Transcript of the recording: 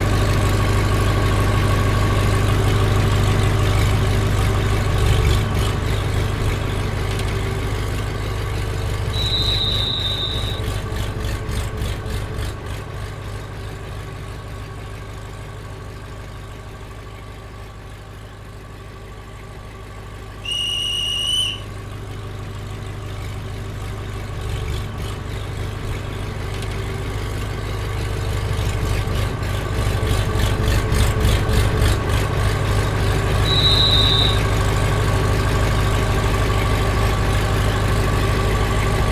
(no speech)